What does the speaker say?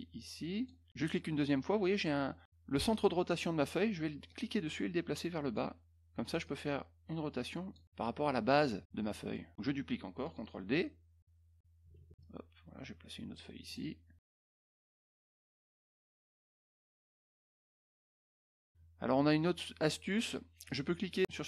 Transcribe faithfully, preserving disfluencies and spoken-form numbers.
ici. Je clique une deuxième fois, vous voyez, j'ai un... le centre de rotation de ma feuille, je vais cliquer dessus et le déplacer vers le bas. Comme ça, je peux faire une rotation par rapport à la base de ma feuille. Donc, je duplique encore, contrôle D. Hop, voilà, je vais placer une autre feuille ici. Alors on a une autre astuce, je peux cliquer sur